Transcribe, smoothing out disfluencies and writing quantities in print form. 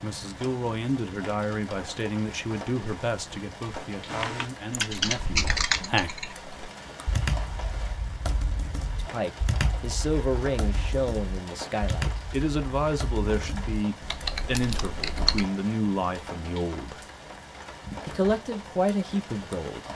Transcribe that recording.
Mrs. Gilroy ended her diary by stating that she would do her best to get both the Italian and his nephew, Hank. Pike. His silver ring shone in the skylight. It is advisable there should be an interval between the new life and the old. He collected quite a heap of gold.